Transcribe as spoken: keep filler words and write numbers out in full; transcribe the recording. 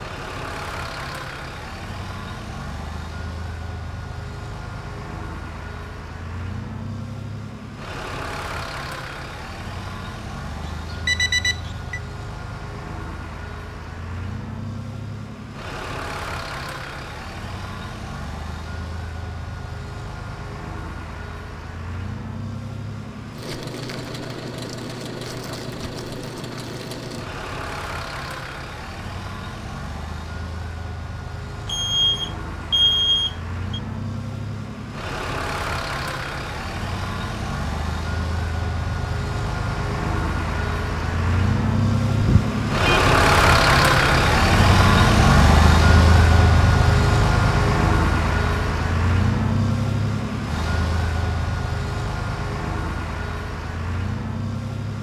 (no speech)